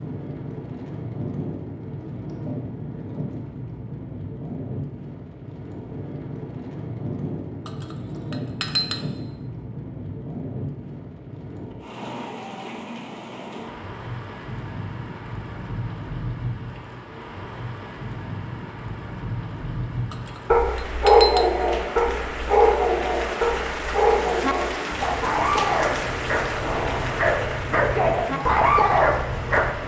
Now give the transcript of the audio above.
(no speech)